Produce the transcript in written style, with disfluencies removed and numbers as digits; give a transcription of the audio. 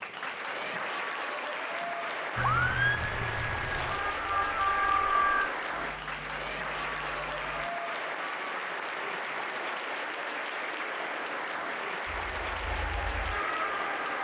(no speech)